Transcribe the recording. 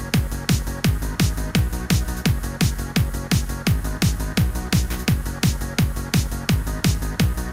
(no speech)